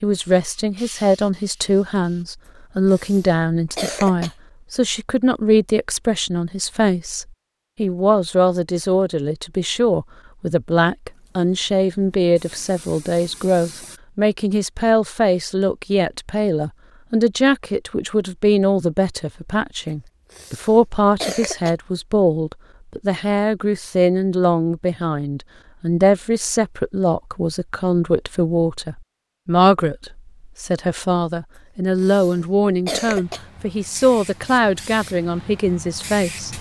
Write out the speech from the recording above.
He was resting his head on his 2 hands and looking down into the fire, so she could not read the expression on his face. He was rather disorderly, to be sure, with a black, unshaven beard of several days' growth, making his pale face look yet paler, and a jacket which would have been all the better for patching. The fore part of his head was bald, but the hair grew thin and long behind, and every separate lock was a conduit for water. "Margaret," said her father, in a low and warning tone, for he saw the cloud gathering on Higgins's face.